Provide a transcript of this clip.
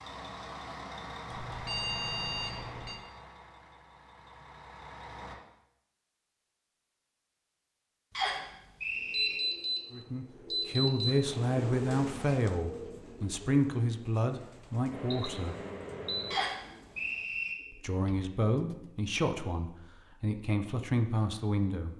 Kill this lad without fail, and sprinkle his blood like water. Drawing his bow, he shot one, and it came fluttering past the window.